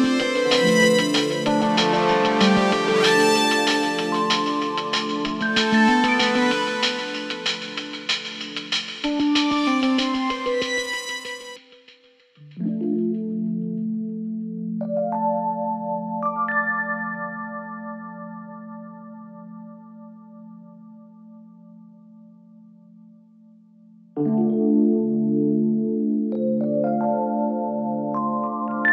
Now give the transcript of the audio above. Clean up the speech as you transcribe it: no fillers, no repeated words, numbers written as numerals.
(no speech)